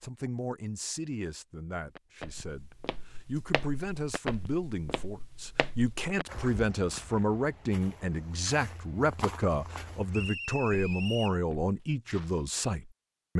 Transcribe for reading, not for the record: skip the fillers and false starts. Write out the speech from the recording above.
Something more insidious than that, she said. You could prevent us from building forts. You can't prevent us from erecting an exact replica of the Victoria Memorial on each of those sites.